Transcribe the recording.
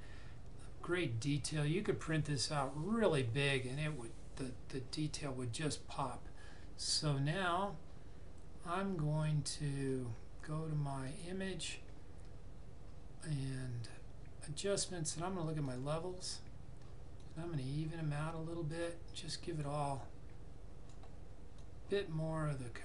Great detail. You could print this out really big and it would, the detail would just pop. So now I'm going to go to my image and adjustments, and I'm going to look at my levels. I'm going to even them out a little bit, just give it all a bit more of the